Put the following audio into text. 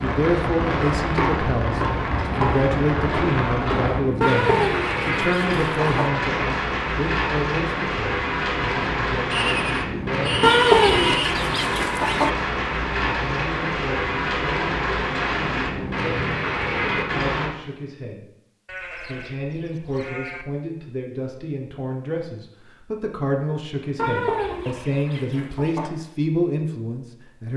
He therefore hastened to the palace to congratulate the Queen on the arrival of love, determined beforehand to wait for his return. Shook his head. D'Artagnan and Porthos pointed to their dusty and torn dresses, but the cardinal shook his head, saying that he placed his feeble influence